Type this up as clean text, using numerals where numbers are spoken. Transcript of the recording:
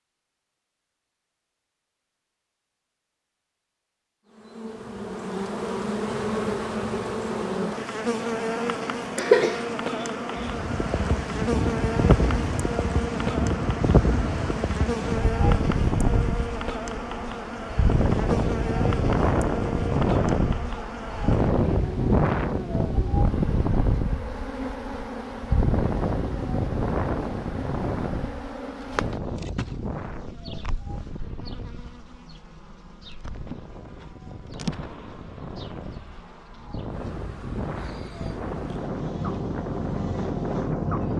(no speech)